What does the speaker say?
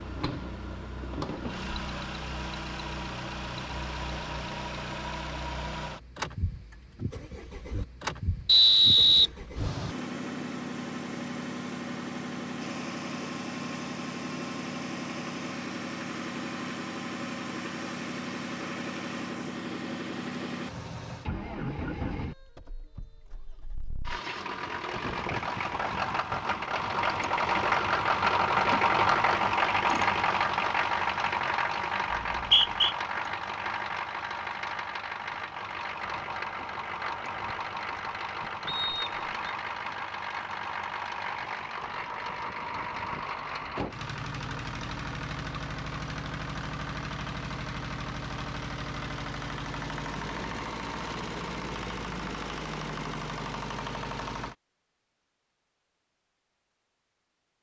(no speech)